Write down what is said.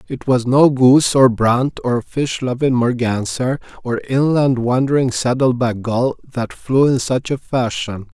It was no goose or brant or fish-loving merganser or inland-wandering saddleback gull that flew in such a fashion.